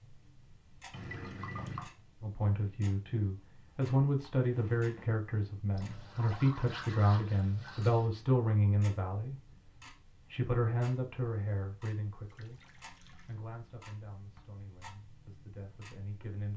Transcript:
A point of view, too, as one would study the varied characters of men. When her feet touched the ground again, the bell was still ringing in the valley. She put her hand up to her hair, breathing quickly, and glanced up and down the stony lane, as the death of any given